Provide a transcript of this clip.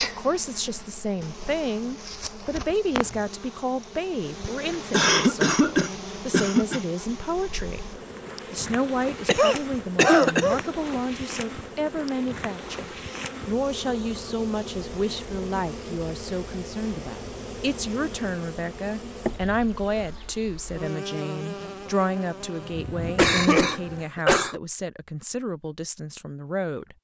Of course, it's just the same thing, but a baby has got to be called babe or infant also, the same as it is in poetry. Snow White is probably the most remarkable laundry soap ever manufactured. Nor shall you so much as wish for the life you are so concerned about. It's your turn, Rebecca, and I'm glad, too, said Emma Jane, drawing up to a gateway and indicating a house that was set a considerable distance from the road.